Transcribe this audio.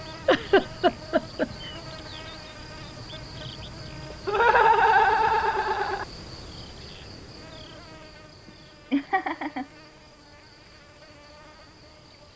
(no speech)